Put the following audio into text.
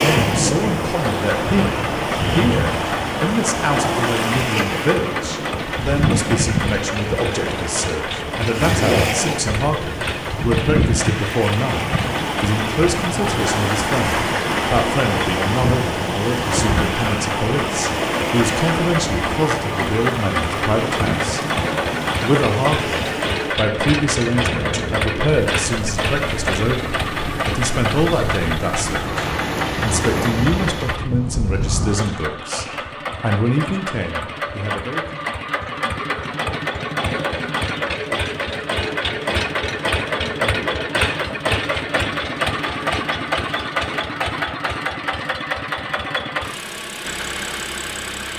so uncommon that here, in this out-of-the-way Midland village, there must be some connection with the object of his search, and at that hour, Simpson Harker, who had breakfasted before 9, was in close consultation with his friend, that friend being none other than the local superintendent of police, who was confidentially closeted with the old man in his private house. Whither Harker, by previous arrangement, had repaired as soon as his breakfast was over, but he spent all that day in that search, inspecting numerous documents and registers and books, and when evening came, he had a very...